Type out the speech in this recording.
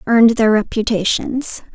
earned their reputations.